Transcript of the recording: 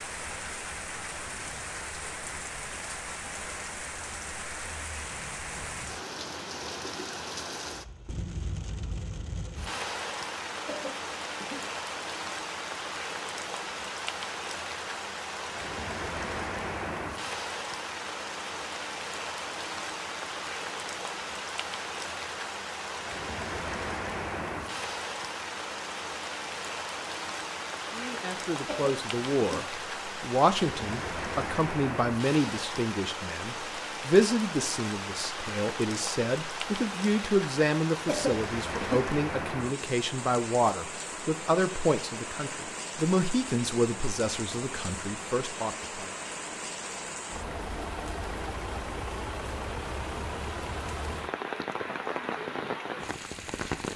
After the close of the war, Washington, accompanied by many distinguished men, visited the scene of this tale, it is said, with a view to examine the facilities for opening a communication by water with other points of the country. The Mohicans were the possessors of the country first occupied.